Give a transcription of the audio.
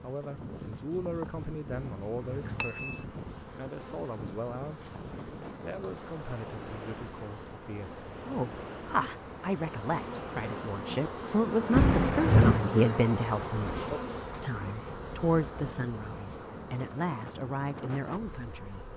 However, since Uller accompanied them on all their excursions, and as Sola was well armed, there was comparatively little cause for fear. I recollect," cried his lordship, for it was not the first time he had been to Helstonleigh. This time towards the sunrise, and at last arrived in their own country.